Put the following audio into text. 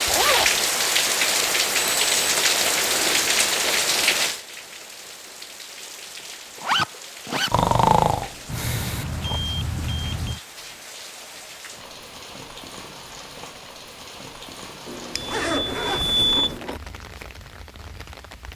(no speech)